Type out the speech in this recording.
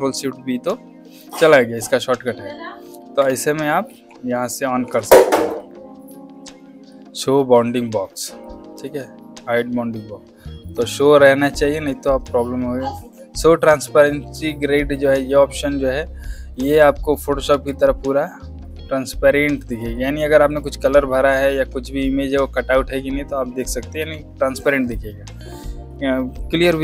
Control shift भी तो चला गया, इसका शॉर्टकट है। तो ऐसे में आप यहाँ से ऑन कर सकते हैं। शो बाउंडिंग बॉक्स, ठीक है, हाइड बाउंडिंग बॉक्स तो शो रहना चाहिए, नहीं तो आप प्रॉब्लम होगा। शो ट्रांसपेरेंसी ग्रेड जो है, ये ऑप्शन जो है ये आपको फोटोशॉप की तरह पूरा ट्रांसपेरेंट दिखेगी, यानी अगर आपने कुछ कलर भरा है या कुछ भी इमेज है वो कटआउट है कि नहीं तो आप देख सकते हैं, यानी ट्रांसपेरेंट दिखेगा, क्लियर